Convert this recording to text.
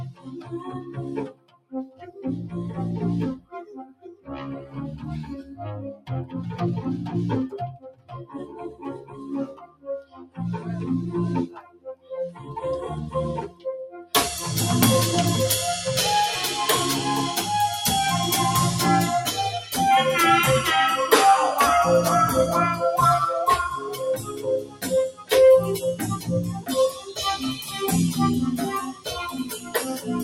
(no speech)